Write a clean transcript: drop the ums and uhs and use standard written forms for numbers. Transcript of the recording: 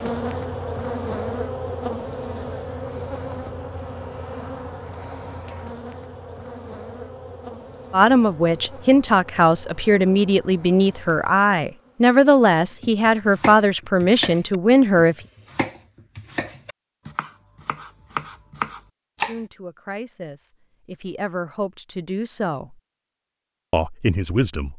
Bottom of which Hintock House appeared immediately beneath her eye. Nevertheless, he had her father's permission to win her if he came to a crisis, if he ever hoped to do so. In his wisdom,